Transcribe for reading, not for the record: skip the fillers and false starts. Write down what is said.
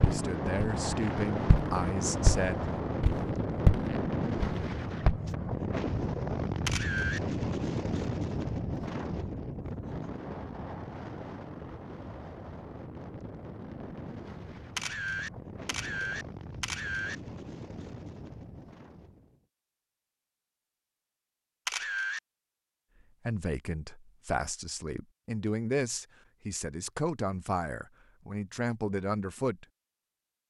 He stood there, stooping, eyes set. And vacant, fast asleep. In doing this, he set his coat on fire when he trampled it underfoot.